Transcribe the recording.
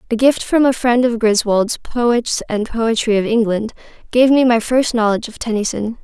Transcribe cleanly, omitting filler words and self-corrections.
A gift from a friend of Griswold's Poets and Poetry of England gave me my first knowledge of Tennyson.